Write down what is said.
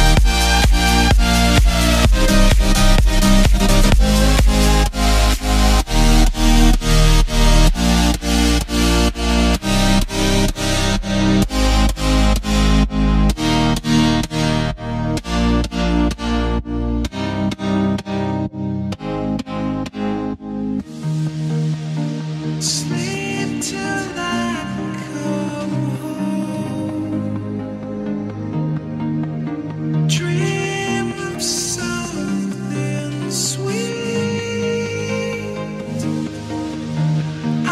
(no speech)